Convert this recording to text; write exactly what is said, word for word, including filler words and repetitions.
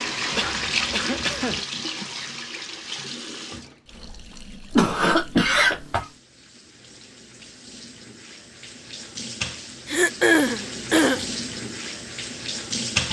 (no speech)